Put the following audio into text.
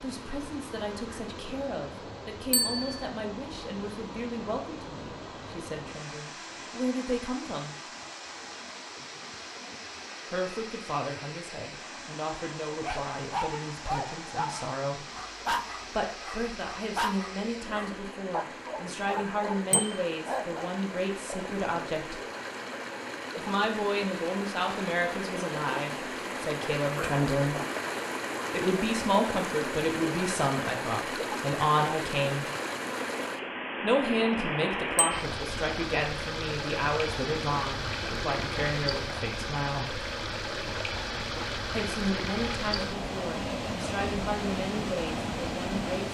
Those presents that I took such care of, that came almost at my wish and were so dearly welcome to me, she said, trembling. Where did they come from? Her afflicted father hung his head and offered no reply but in his penitence and sorrow. But, Bertha, I have seen him many times before, and striving hard in many ways for one great sacred object. If my boy in the golden South Americas was alive, said Caleb, trembling, it would be small comfort, but it would be some, I thought, and on I came. No hand can make the clock which will strike again for me the hours that are gone, replied the carrier with a faint smile. I have seen him many times before, and striving hard in many ways for one great